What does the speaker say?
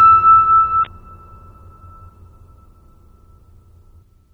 (no speech)